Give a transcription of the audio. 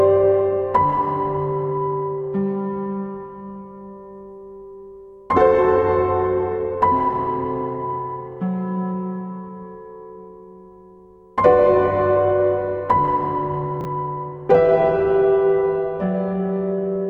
(no speech)